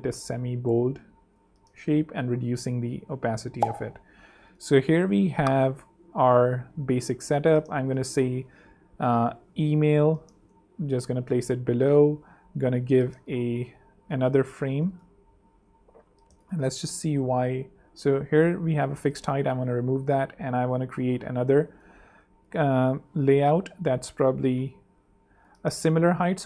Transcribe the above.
this semi-bold shape and reducing the opacity of it. So here we have our basic setup. I'm going to say email, I'm just going to place it below, I'm going to give another frame, and let's just see why. So here we have a fixed height. I'm going to remove that, and I want to create another layout that's probably a similar height.